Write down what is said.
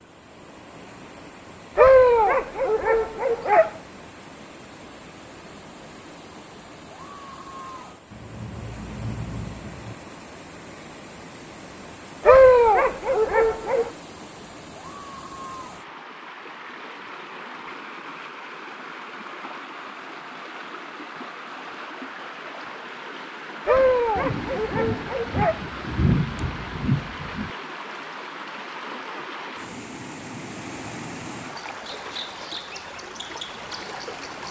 (no speech)